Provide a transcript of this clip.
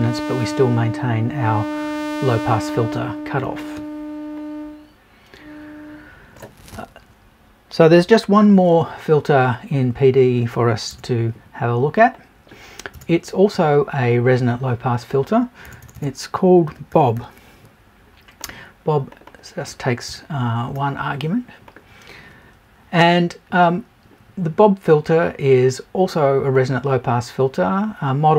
but we still maintain our low pass filter cutoff. So there's just one more filter in PD for us to have a look at. It's also a resonant low pass filter. It's called Bob. Bob just takes one argument. And the Bob filter is also a resonant low pass filter, modeled